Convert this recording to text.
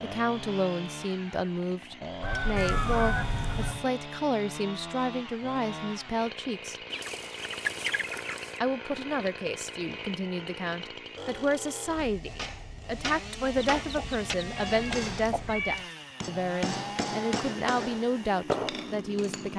The Count alone seemed unmoved. Nay, more, a slight colour seemed striving to rise in his pale cheeks. "I will put another case to you," continued the Count, "that where society, attacked by the death of a person, avenges death by death." The Baron, and it could now be no doubt that he was the